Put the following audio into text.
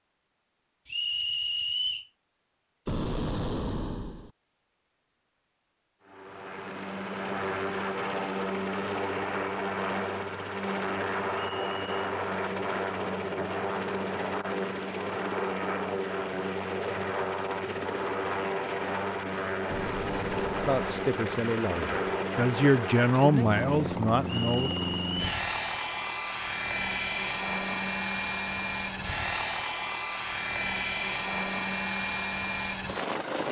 Can't stick us any longer. Does your General Miles not know?